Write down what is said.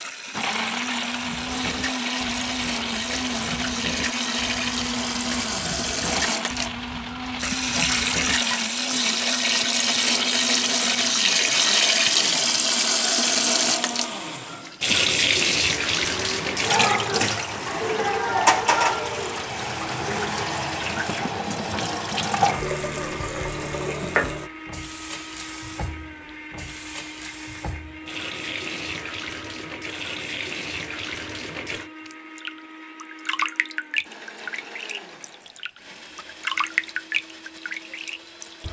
(no speech)